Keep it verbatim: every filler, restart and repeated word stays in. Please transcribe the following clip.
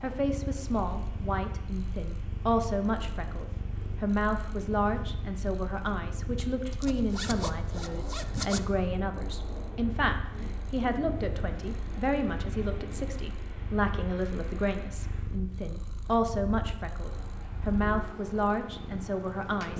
Her face was small, white, and thin, also much freckled. Her mouth was large, and so were her eyes, which looked green in some lights and moods, and grey in others. In fact, he had looked at twenty very much as he looked at sixty, lacking a little of the greyness, and thin, also much freckled. Her mouth was large, and so were her eyes,